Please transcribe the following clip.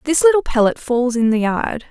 This little pellet falls in the yard.